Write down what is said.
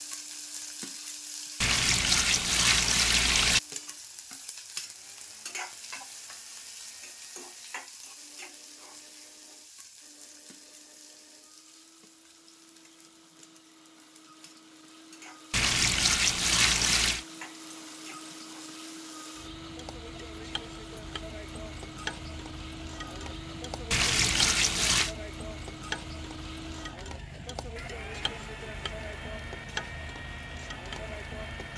(no speech)